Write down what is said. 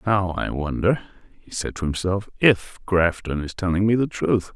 "Now I wonder," he said to himself, "if Grafton is telling me the truth."